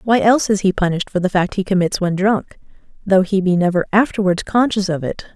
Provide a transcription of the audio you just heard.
Why else is he punished for the fact he commits when drunk, though he be never afterwards conscious of it?